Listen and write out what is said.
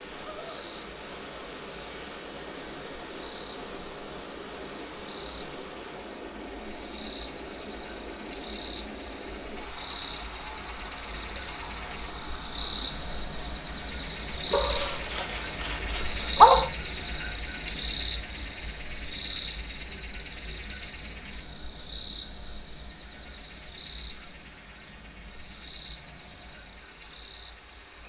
(no speech)